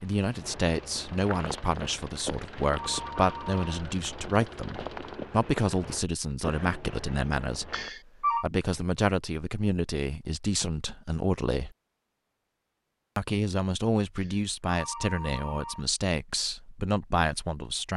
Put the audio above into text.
In the United States, no one is punished for this sort of works, but no one is induced to write them. Not because all the citizens are immaculate in their manners, but because the majority of the community is decent and orderly. Anarchy is almost always produced by its tyranny or its mistakes, but not by its want of strength.